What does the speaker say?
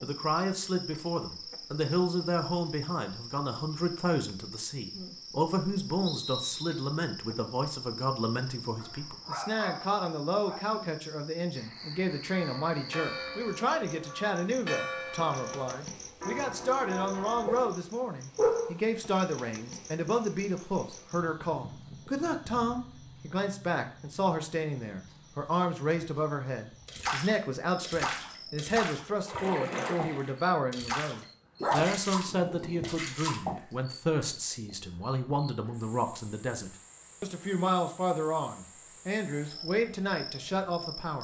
The cry has slid before them, and the hills of their home behind have gone 100,000 to the sea, over whose bones doth Slid lament with the voice of a god lamenting for his people. The snag caught on the low cowcatcher of the engine and gave the train a mighty jerk. "We were trying to get to Chattanooga," Tom replied. "We got started on the wrong road this morning." He gave Star the reins, and above the beat of hoofs heard her call, "Good luck, Tom." He glanced back and saw her standing there, her arms raised above her head. His neck was outstretched, and his head was thrust forward as though he were devouring the road. Narasson said that he had but dreamed when thirst seized him while he wandered among the rocks in the desert. "Just a few miles farther on. Andrews waved tonight to shut off the power.